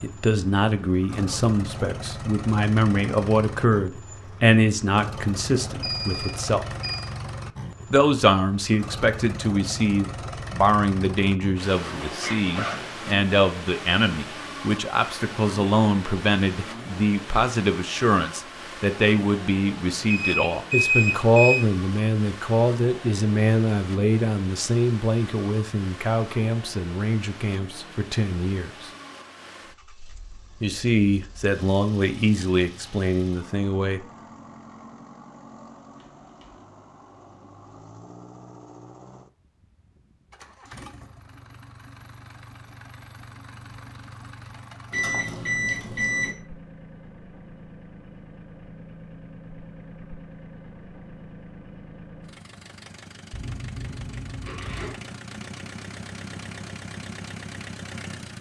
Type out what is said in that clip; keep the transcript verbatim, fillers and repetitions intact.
It does not agree in some respects with my memory of what occurred and is not consistent with itself. Those arms he expected to receive, barring the dangers of the sea and of the enemy, which obstacles alone prevented the positive assurance that they would be received at all. It's been called, and the man that called it is a man I've laid on the same blanket with in cow camps and ranger camps for ten years. You see, said Longley, easily explaining the thing away,